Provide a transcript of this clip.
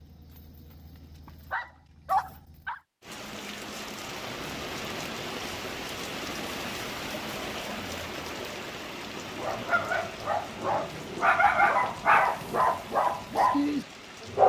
(no speech)